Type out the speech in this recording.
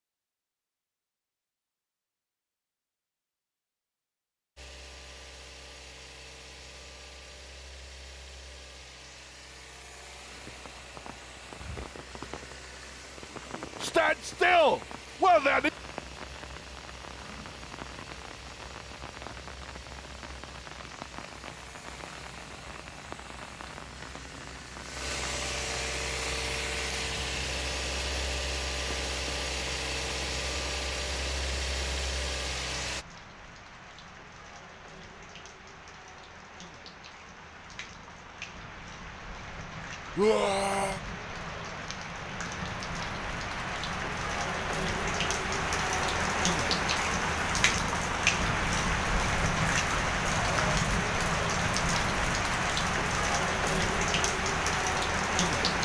Stand still! Well then...